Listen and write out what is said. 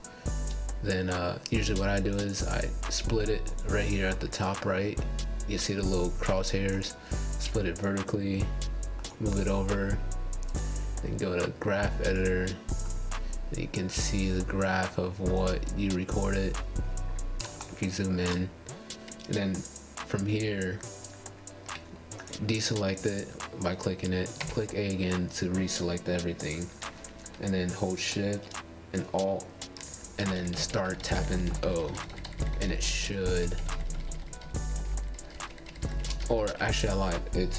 then usually what I do is I split it right here at the top right. You see the little crosshairs, split it vertically, move it over, then go to graph editor. You can see the graph of what you recorded. If you zoom in, and then from here deselect it by clicking it, click A again to reselect everything, and then hold shift and alt, and then start tapping O, and it should, or actually I lied, it's